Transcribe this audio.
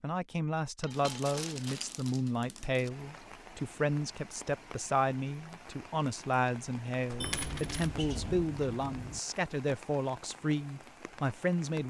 And I came last to Ludlow, amidst the moonlight pale. 2 friends kept step beside me, 2 honest lads in hail. Their temples filled their lungs, scattered their forelocks free. My friends made